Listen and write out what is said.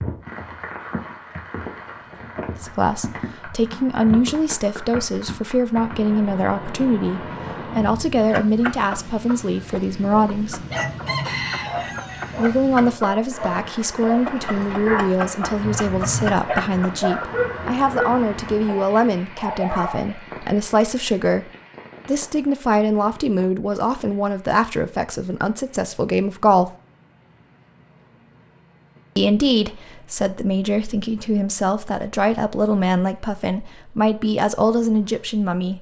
taking unusually stiff doses for fear of not getting another opportunity, and altogether omitting to ask Puffin's leave for these maraudings. Wiggling on the flat of his back, he squirmed between the rear wheels until he was able to sit up behind the jeep. "I have the honor to give you a lemon, Captain Puffin, and a slice of sugar." This dignified and lofty mood was often one of the after-effects of an unsuccessful game of golf. "Indeed," said the Major, thinking to himself that a dried-up little man like Puffin might be as old as an Egyptian mummy.